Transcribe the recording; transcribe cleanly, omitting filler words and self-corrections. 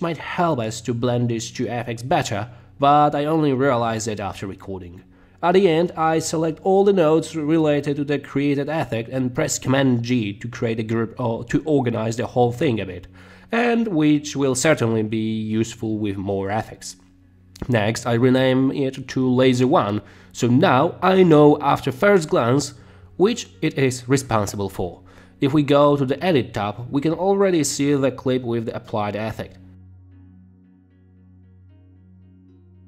might help us to blend these two effects better, but I only realized it after recording. At the end, I select all the nodes related to the created effect and press Command G to create a group or to organize the whole thing a bit, and which will certainly be useful with more effects. Next, I rename it to Laser 1, so now I know after first glance which it is responsible for. If we go to the Edit tab, we can already see the clip with the applied effect.